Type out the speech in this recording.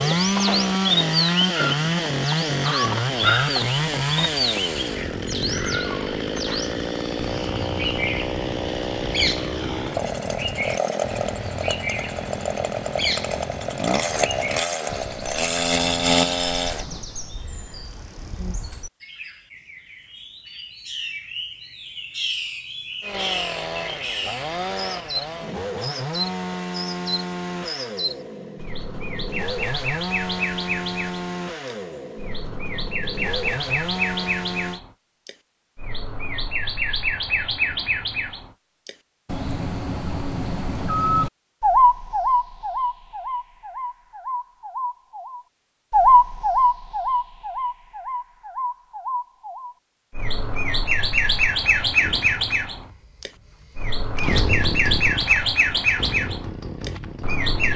(no speech)